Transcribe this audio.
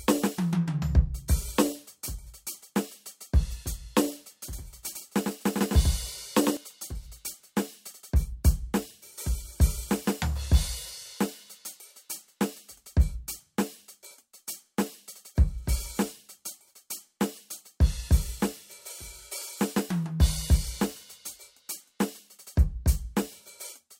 (no speech)